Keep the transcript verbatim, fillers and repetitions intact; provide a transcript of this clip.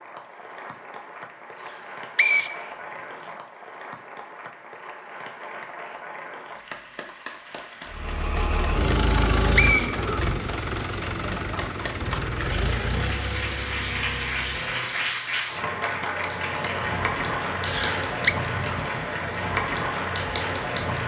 (no speech)